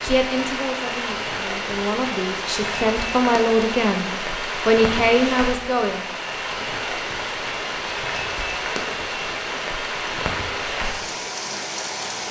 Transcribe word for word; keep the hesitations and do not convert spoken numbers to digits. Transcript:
She had intervals every week, and in one of these she sent for my lord again. When he came, I was going.